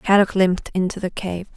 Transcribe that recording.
Haddock limped into the cave.